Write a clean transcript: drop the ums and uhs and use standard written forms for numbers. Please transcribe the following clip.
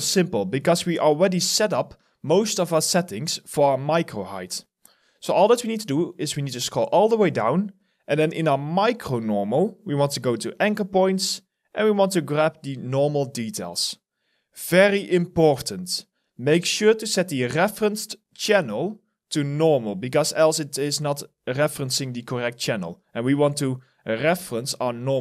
simple because we already set up most of our settings for our micro height. So all that we need to do is we need to scroll all the way down, and then in our micro normal, we want to go to anchor points and we want to grab the normal details. Very important. Make sure to set the referenced channel to normal because else it is not referencing the correct channel. And we want to reference our normal